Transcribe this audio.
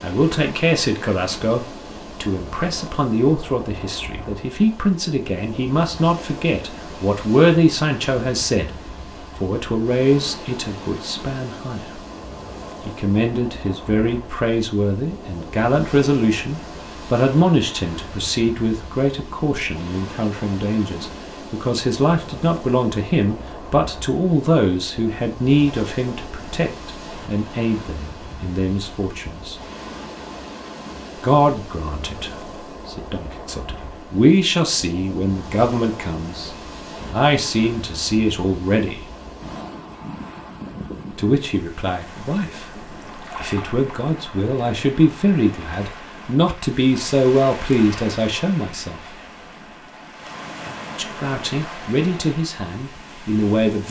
I will take care, said Carrasco, to impress upon the author of the history that if he prints it again, he must not forget what worthy Sancho has said, for it will raise it a good span higher. He commended his very praiseworthy and gallant resolution, but admonished him to proceed with greater caution in encountering dangers, because his life did not belong to him, but to all those who had need of him to protect and aid them in their misfortunes. God grant it, said Don Quixote. We shall see when the government comes. I seem to see it already. To which he replied, Wife, if it were God's will, I should be very glad not to be so well pleased as I show myself. Crouching, ready to his hand, in the way that